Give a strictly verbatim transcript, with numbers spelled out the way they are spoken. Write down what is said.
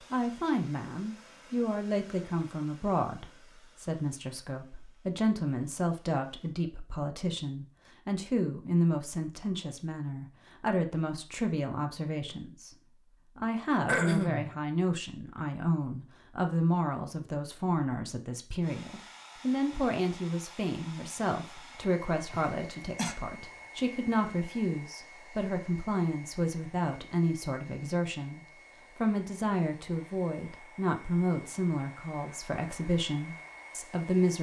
"I find, ma'am, you are lately come from abroad," said Mister Scrope, a gentleman self-dubbed a deep politician, and who, in the most sententious manner, uttered the most trivial observations. "I have no very high notion, I own, of the morals of those foreigners at this period." And then poor Auntie was fain, herself, to request Harleigh to take the part. She could not refuse, but her compliance was without any sort of exertion, from a desire to avoid, not promote similar calls for exhibition of the misery